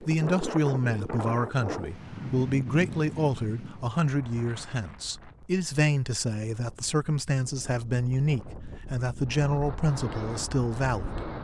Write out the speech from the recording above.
The industrial map of our country will be greatly altered 100 years hence. It is vain to say that the circumstances have been unique and that the general principle is still valid.